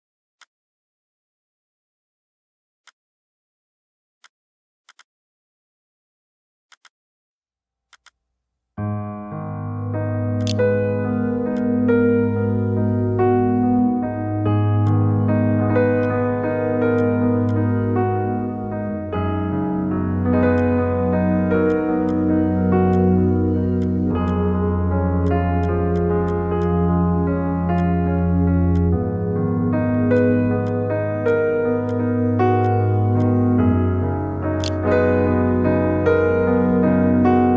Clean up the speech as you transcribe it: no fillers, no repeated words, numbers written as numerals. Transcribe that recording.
(no speech)